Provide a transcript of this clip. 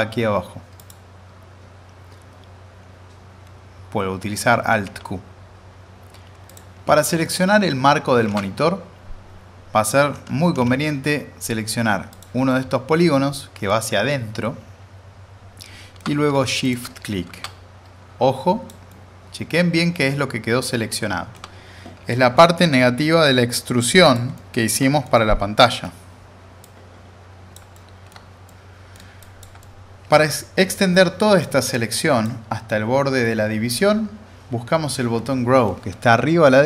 aquí abajo. Vuelvo a utilizar Alt Q. Para seleccionar el marco del monitor va a ser muy conveniente seleccionar uno de estos polígonos que va hacia adentro y luego Shift Click. Ojo, chequen bien qué es lo que quedó seleccionado. Es la parte negativa de la extrusión que hicimos para la pantalla. Para extender toda esta selección hasta el borde de la división, buscamos el botón Grow, que está arriba a la derecha.